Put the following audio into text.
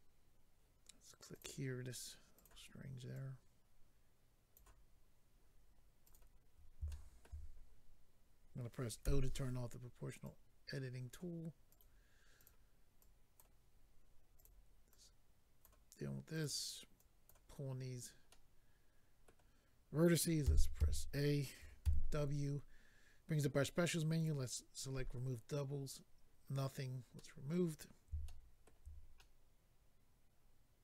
Let's click here, this strange error. I'm going to press O to turn off the proportional editing tool. Dealing with this, pulling these vertices. Let's press A, W. Brings up our specials menu. Let's select remove doubles. Nothing was removed.